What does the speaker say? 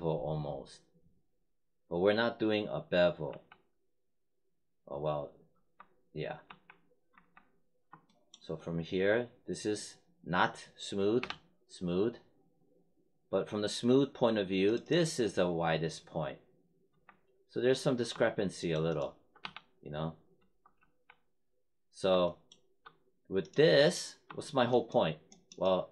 almost. But we're not doing a bevel. Oh well, yeah. So from here, this is not smooth, but from the smooth point of view, this is the widest point. So there's some discrepancy a little, you know. So with this, what's my whole point? Well,